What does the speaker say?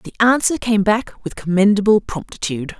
The answer came back with commendable promptitude.